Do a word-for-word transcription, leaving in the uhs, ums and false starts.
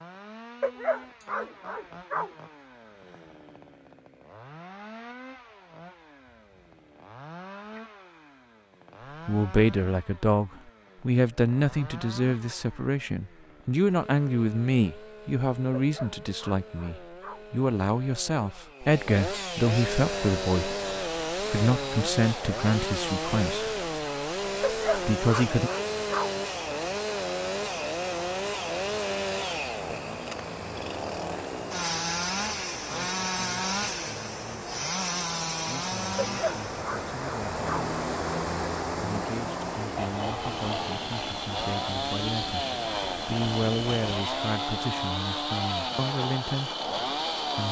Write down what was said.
You obeyed her like a dog. We have done nothing to deserve this separation. And you are not angry with me. You have no reason to dislike me. You allow yourself. Edgar, though he felt for the boy, could not consent to grant his request, because he could being well aware of his hard position in his family. Father Linton